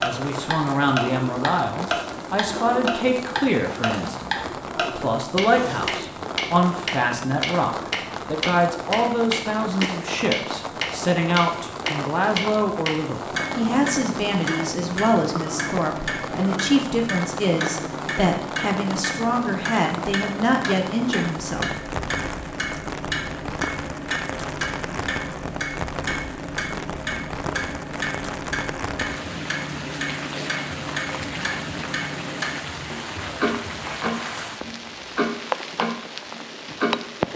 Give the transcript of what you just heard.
As we swung around the Emerald Isle, I spotted Cape Clear for an instant, plus the lighthouse on Fastnet Rock that guides all those thousands of ships setting out from Glasgow or Liverpool. He has his vanities as well as Miss Thorpe, and the chief difference is that, having a stronger head, they have not yet injured himself.